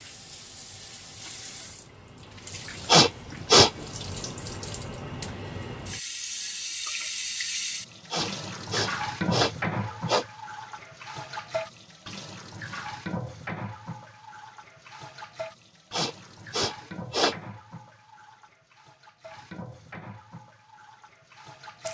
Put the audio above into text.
(no speech)